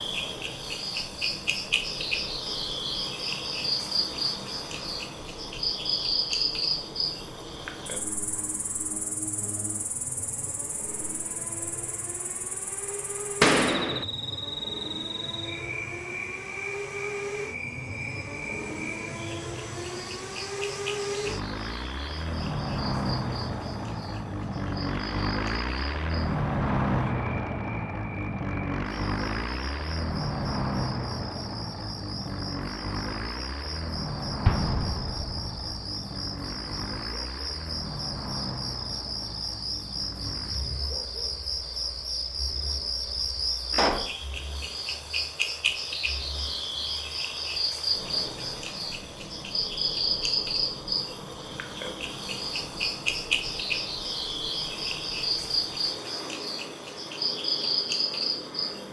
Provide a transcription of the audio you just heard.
(no speech)